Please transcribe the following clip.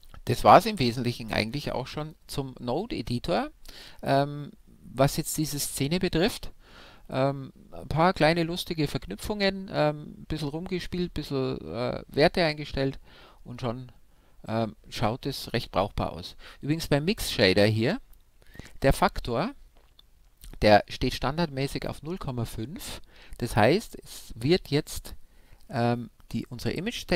Das war es im Wesentlichen eigentlich auch schon zum Node-Editor. Was jetzt diese Szene betrifft, ein paar kleine lustige Verknüpfungen, ein bisschen rumgespielt, ein bisschen Werte eingestellt und schon schaut es recht brauchbar aus. Übrigens beim Mix-Shader hier, der Faktor, der steht standardmäßig auf 0,5. Das heißt, es wird jetzt unsere Image